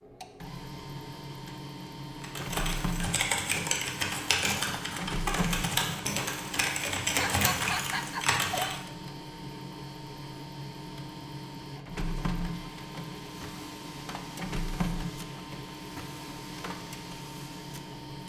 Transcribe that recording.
(no speech)